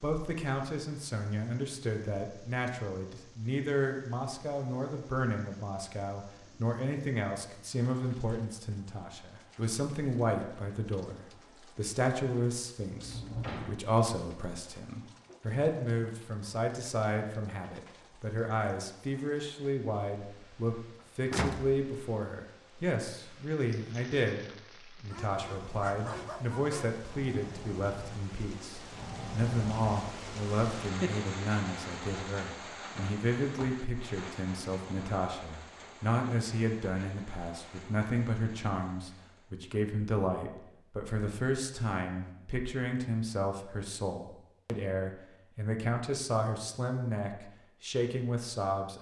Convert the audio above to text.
Both the Countess and Sonia understood that, naturally, neither Moscow nor the burning of Moscow nor anything else could seem of importance to Natasha. It was something white by the door, the statuesque Sphinx, which also oppressed him. Her head moved from side to side from habit, but her eyes, feverishly wide, looked fixedly before her. Yes, really, I did, Natasha replied, in a voice that pleaded to be left in peace. And of them all, I loved and hated none as I did her. And he vividly pictured to himself Natasha, not as he had done in the past, with nothing but her charms, which gave him delight, but for the first time picturing to himself her soul. Air, and the Countess saw her slim neck shaking with sobs